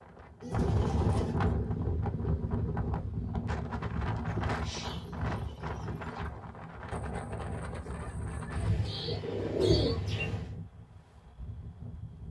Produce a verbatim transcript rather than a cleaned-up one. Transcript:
(no speech)